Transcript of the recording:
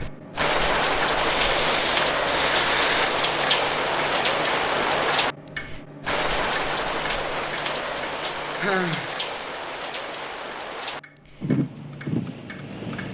(no speech)